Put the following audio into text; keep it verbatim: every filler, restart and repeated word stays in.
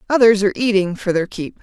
Others are eating for their keep.